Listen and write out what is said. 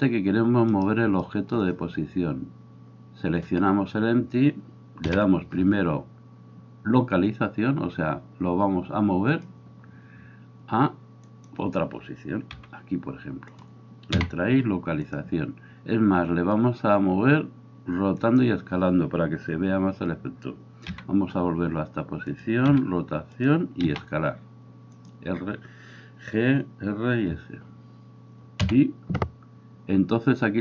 que queremos mover el objeto de posición. Seleccionamos el empty, le damos primero localización, o sea, lo vamos a mover a otra posición. Aquí, por ejemplo, letra I, localización. Es más, le vamos a mover rotando y escalando para que se vea más el efecto. Vamos a volverlo a esta posición, rotación y escalar. R, G, R y S. Y entonces aquí